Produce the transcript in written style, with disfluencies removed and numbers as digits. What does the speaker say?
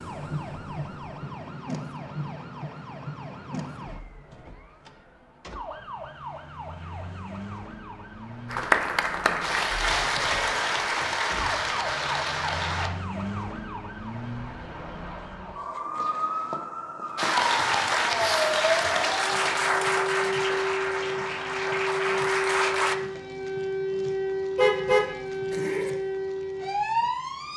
(no speech)